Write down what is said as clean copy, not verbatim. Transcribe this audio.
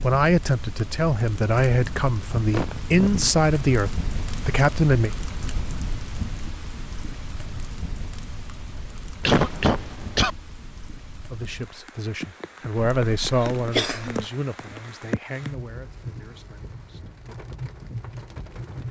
When I attempted to tell him that I had come from the inside of the earth, the captain and me... of the ship's position, and wherever they saw one of these uniforms, they hang the wearer to the nearest lamppost.